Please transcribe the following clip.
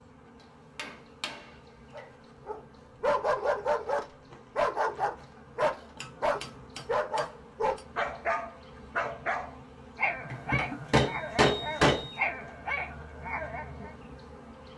(no speech)